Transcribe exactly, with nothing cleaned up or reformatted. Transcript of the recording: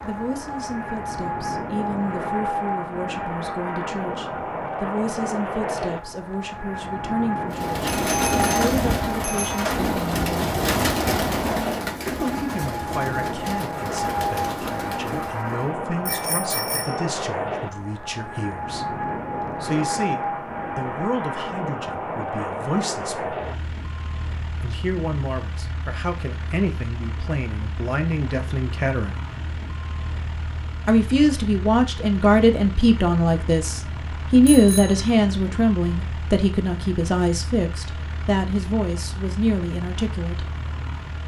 The voices and footsteps, even the frou-frou of worshippers going to church, the voices and footsteps of worshippers returning from church, floated up to the patient's bedroom. I believe you might fire a cannon inside the bed, Harry, and no famous rustle of the discharge would reach your ears. So you see, the world of hydrogen would be a voiceless world. And here one marvels, for how can anything be plain in a blinding, deafening cataract? I refused to be watched and guarded and peeped on like this. He knew that his hands were trembling, that he could not keep his eyes fixed, that his voice was nearly inarticulate.